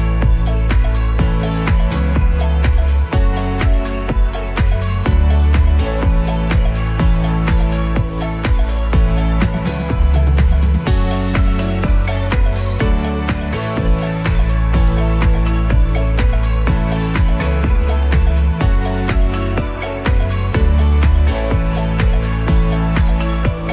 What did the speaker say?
(no speech)